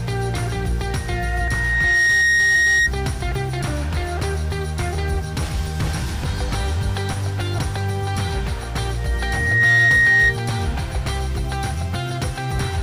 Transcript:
(no speech)